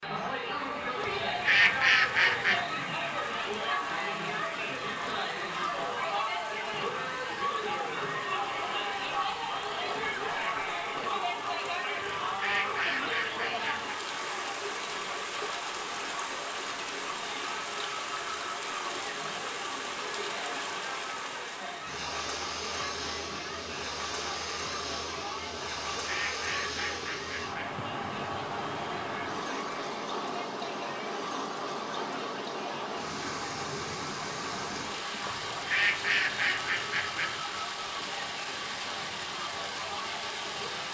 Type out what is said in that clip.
(no speech)